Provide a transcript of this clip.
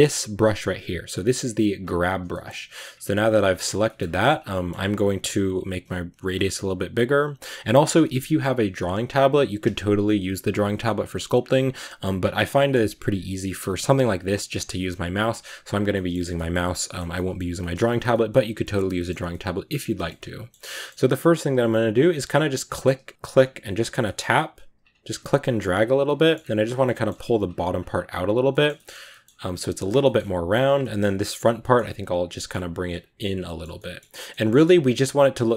this brush right here. So this is the grab brush. So now that I've selected that, I'm going to make my radius a little bit bigger. And also, if you have a drawing tablet, you could totally use the drawing tablet for sculpting, but I find that it's pretty easy for something like this just to use my mouse. So I'm going to be using my mouse. I won't be using my drawing tablet, but you could totally use a drawing tablet if you'd like to. So the first thing that I'm going to do is kind of just click, and just kind of tap, just click and drag a little bit. And I just want to kind of pull the bottom part out a little bit. So it's a little bit more round, and then this front part, I think I'll just kind of bring it in a little bit. And really, we just want it to look